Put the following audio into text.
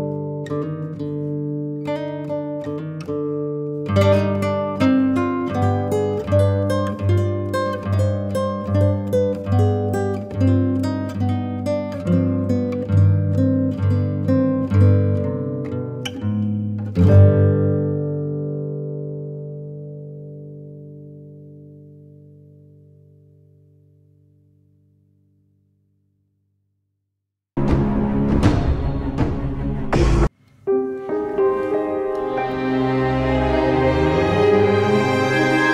(no speech)